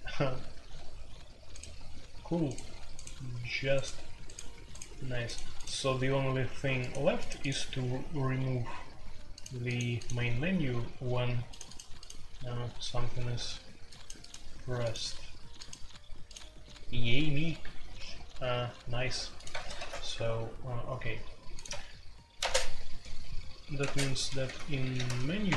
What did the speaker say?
Cool. Just nice. So the only thing left is to remove the main menu when something is pressed. Yay me! Nice. So okay. That means that in menu